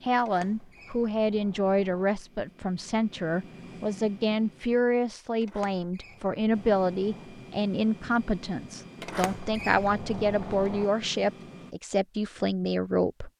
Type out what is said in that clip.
Helen, who had enjoyed a respite from censure, was again furiously blamed for inability and incompetence. Don't think I want to get aboard your ship, except you fling me a rope.